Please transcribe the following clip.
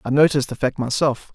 I've noticed the effect myself.